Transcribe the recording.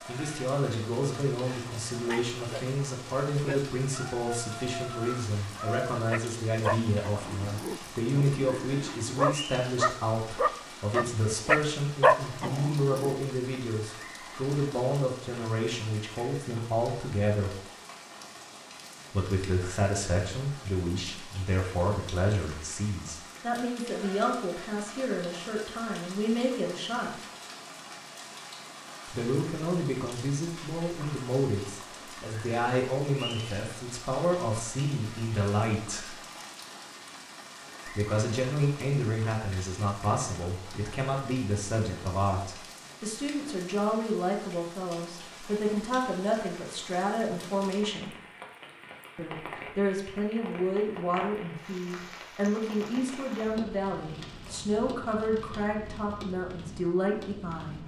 In this theology goes beyond the consideration of things according to the principle of sufficient reason and recognizes the idea of man, the unity of which is re-established out of its dispersion into innumerable individuals through the bond of generation which holds them all together. But with the satisfaction, the wish, and therefore the pleasure exceeds. That means that the yoke will pass here in a short time, and we may get a shot. The will can only become visible in the motives, as the eye only manifests its power of seeing in the light. Because a genuine enduring happiness is not possible, it cannot be the subject of art. The students are jolly, likable fellows, but they can talk of nothing but strata and formation. There is plenty of wood, water, and feed, and looking eastward down the valley, snow-covered, crag-topped mountains delight the eye.